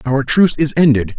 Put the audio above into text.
Our truce is ended.